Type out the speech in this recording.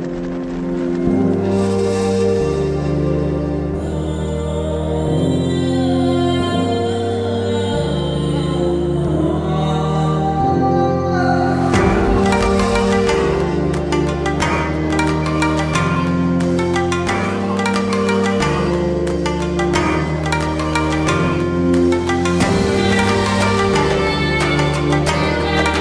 (no speech)